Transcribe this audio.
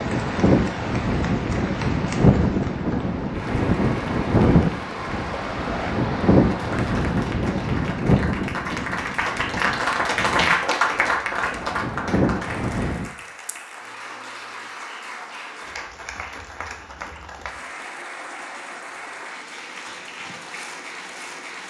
(no speech)